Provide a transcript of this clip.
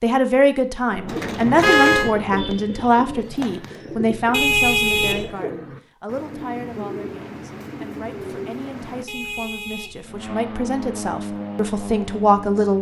They had a very good time, and nothing untoward happened until after tea, when they found themselves in the fairy garden, a little tired of all their games, and ripe for any enticing form of mischief which might present itself. A wonderful thing to walk a little